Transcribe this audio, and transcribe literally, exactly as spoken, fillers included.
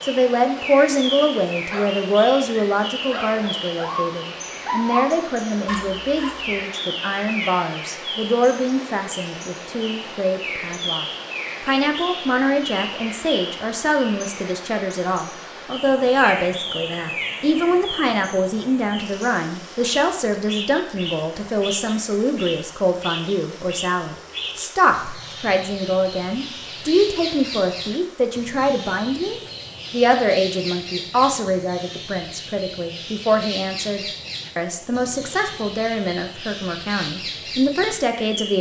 So they led poor Zingle away to where the Royal Zoological Gardens were located, and there they put him into a big cage with iron bars, the door being fastened with two great padlocks. Pineapple, Monterey Jack, and Sage are seldom listed as cheddars at all, although they are basically that. Even when the pineapple was eaten down to the rind, the shell served as a dunking bowl to fill with some salubrious cold fondue or salad. "Stop!" cried Zingle again. "Do you take me for a thief, that you try to bind me?" The other aged monkey also regarded the prince critically before he answered. The most successful dairyman of Herkimer County, in the first decades of the